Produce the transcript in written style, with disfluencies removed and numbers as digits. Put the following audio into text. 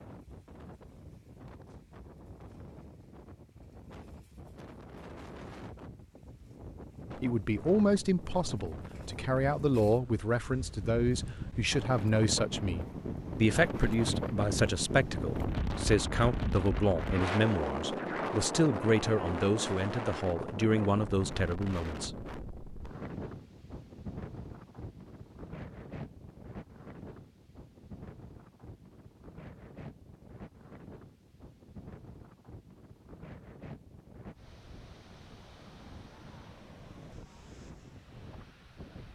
It would be almost impossible to carry out the law with reference to those who should have no such mean. The effect produced by such a spectacle, says Count de Vaublanc in his memoirs, was still greater on those who entered the hall during one of those terrible moments.